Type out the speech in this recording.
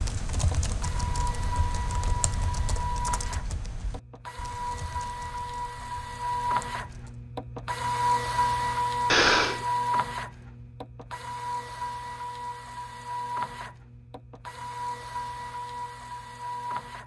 (no speech)